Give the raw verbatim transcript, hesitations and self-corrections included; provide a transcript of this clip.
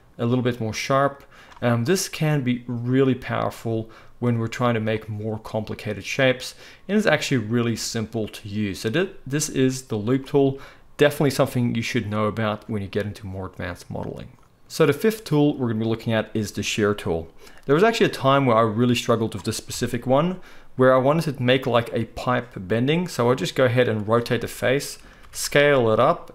a little bit more sharp. Um, this can be really powerful when we're trying to make more complicated shapes, and it's actually really simple to use. So th this is the loop tool, definitely something you should know about when you get into more advanced modeling. So the fifth tool we're going to be looking at is the shear tool. There was actually a time where I really struggled with this specific one, where I wanted to make like a pipe bending. So I'll just go ahead and rotate the face, scale it up,